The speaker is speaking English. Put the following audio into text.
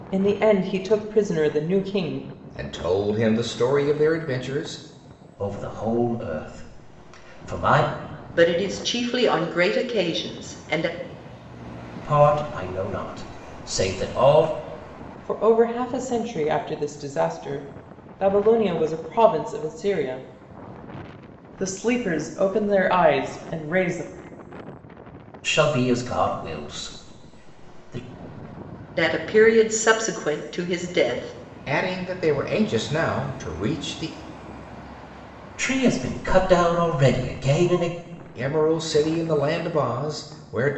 In the end he took prisoner the new king, and told him the story of their adventures over the whole earth. But it is chiefly on great occasions, and part I know not, save that for over half a century after this disaster, Babylonia was a province of Assyria. The sleepers opened their eyes and raised them. Shall be as God wills. That a period subsequent to his death, adding that they were anxious now to reach the tree has been cut down already again and again. Emerald City in the land of Oz, where